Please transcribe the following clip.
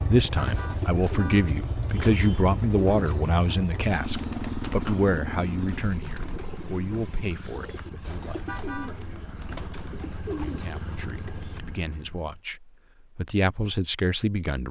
This time I will forgive you, because you brought me the water when I was in the cask. But beware how you return here, or you will pay for it with your life." The apple tree began his watch, but the apples had scarcely begun to